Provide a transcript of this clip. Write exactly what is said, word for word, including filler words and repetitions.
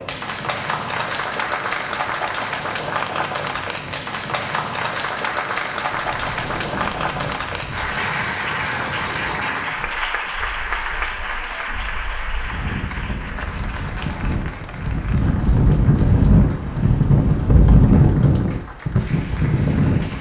(no speech)